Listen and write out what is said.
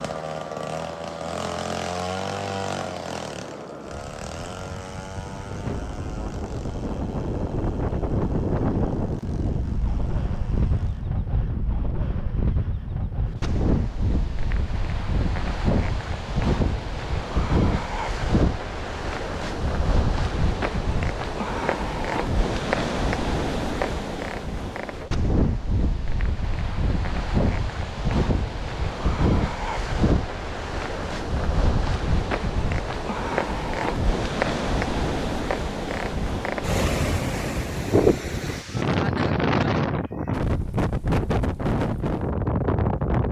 (no speech)